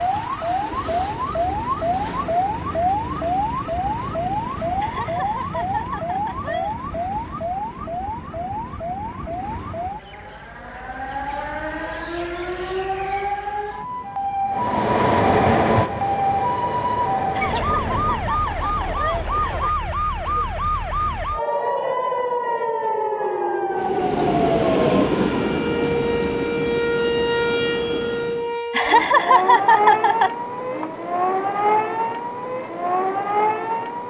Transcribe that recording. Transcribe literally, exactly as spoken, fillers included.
(no speech)